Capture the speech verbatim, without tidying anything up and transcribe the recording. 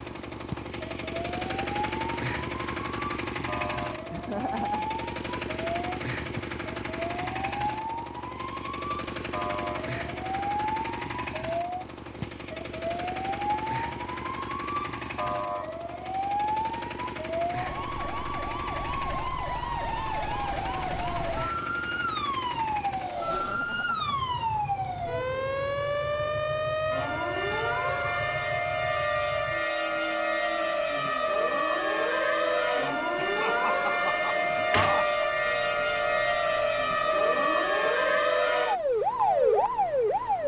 (no speech)